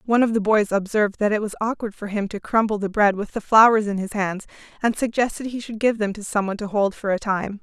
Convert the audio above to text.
One of the boys observed that it was awkward for him to crumble the bread with the flowers in his hands, and suggested he should give them to someone to hold for a time.